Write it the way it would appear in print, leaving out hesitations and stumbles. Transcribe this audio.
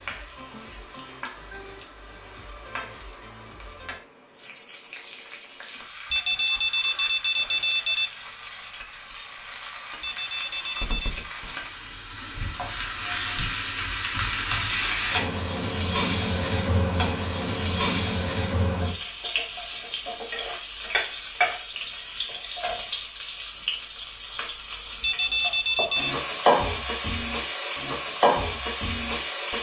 (no speech)